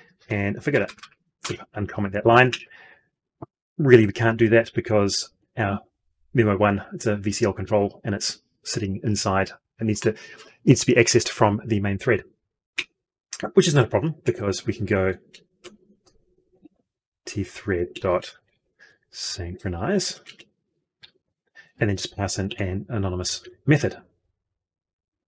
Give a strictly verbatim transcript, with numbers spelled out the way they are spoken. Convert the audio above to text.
And if I get to uncomment that line, really we can't do that because our Memo one, it's a V C L control and it's sitting inside. It needs to needs to be accessed from the main thread, which is not a problem because we can go tthread dot synchronize and then just pass in an anonymous method.